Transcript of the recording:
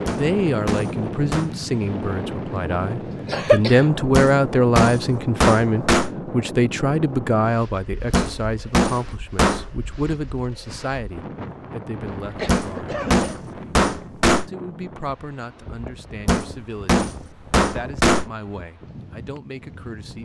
They are like imprisoned singing birds, replied I, condemned to wear out their lives in confinement, which they try to beguile by the exercise of accomplishments which would have adorned society had they been left alone. It would be proper not to understand your civility, but that is not my way. I don't make a courtesy